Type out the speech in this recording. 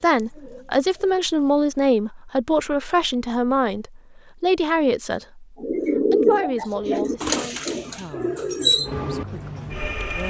Then, as if the mention of Molly's name had brought her afresh into her mind, Lady Harriet said, "And where is Molly all this time?"